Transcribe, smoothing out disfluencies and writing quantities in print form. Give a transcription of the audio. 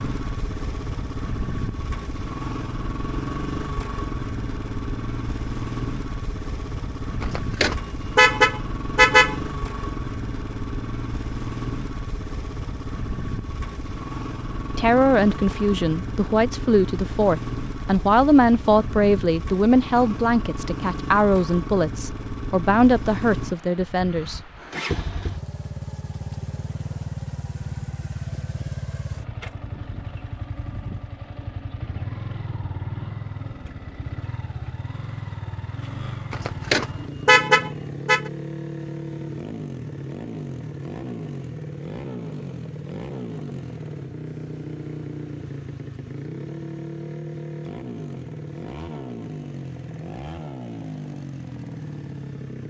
Terror and confusion, the whites flew to the fort, and while the men fought bravely, the women held blankets to catch arrows and bullets, or bound up the hurts of their defenders.